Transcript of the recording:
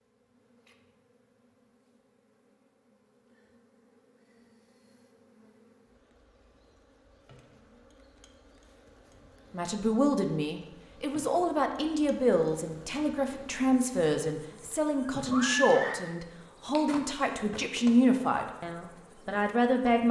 Matter bewildered me. It was all about India bills and telegraphic transfers and selling cotton short and holding tight to Egyptian Unified. But I'd rather beg